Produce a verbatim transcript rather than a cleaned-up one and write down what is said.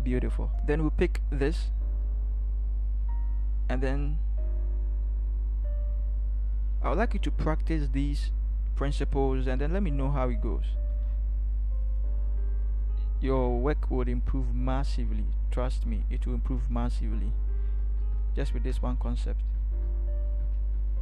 Beautiful. Then we'll pick this, and then I would like you to practice these principles and then let me know how it goes. Your work would improve massively. Trust me, it will improve massively just with this one concept.